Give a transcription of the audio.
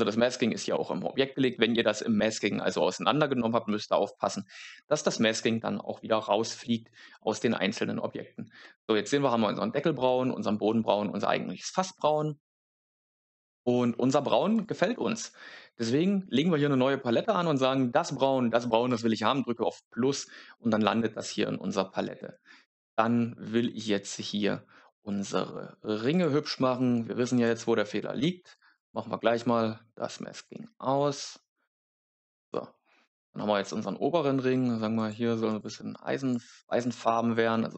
Das Masking ist ja auch im Objekt gelegt. Wenn ihr das im Masking also auseinandergenommen habt, müsst ihr aufpassen, dass das Masking dann auch wieder rausfliegt aus den einzelnen Objekten. So, jetzt sehen wir, haben wir unseren Deckel braun, unseren Boden braun, unser eigentliches Fass braun. Und unser Braun gefällt uns. Deswegen legen wir hier eine neue Palette an und sagen, das Braun, das will ich haben, drücke auf Plus und dann landet das hier in unserer Palette. Dann will ich jetzt hier unsere Ringe hübsch machen. Wir wissen ja jetzt, wo der Fehler liegt. Machen wir gleich mal das Masking aus. So, dann haben wir jetzt unseren oberen Ring. Sagen wir, hier soll ein bisschen eisenfarben werden, also